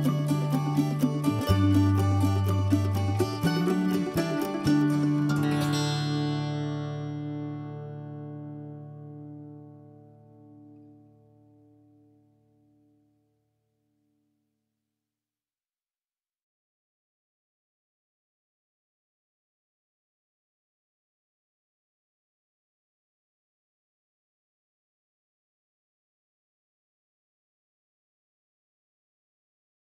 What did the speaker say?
(no speech)